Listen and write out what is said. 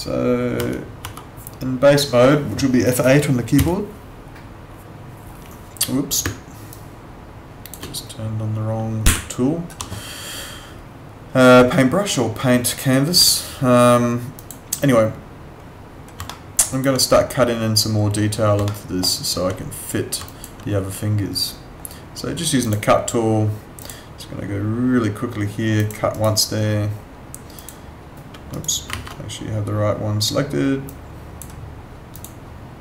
So in base mode, which will be F8 on the keyboard. Whoops, just turned on the wrong tool. Paintbrush or paint canvas. Anyway, I'm going to start cutting in some more detail into this so I can fit the other fingers. So just using the cut tool, just going to go really quickly here, cut once there. Oops, make sure you have the right one selected.